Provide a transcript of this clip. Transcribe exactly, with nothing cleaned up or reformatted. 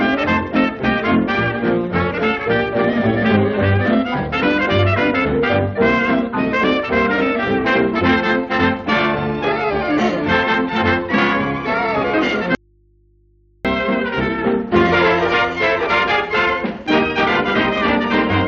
(no speech)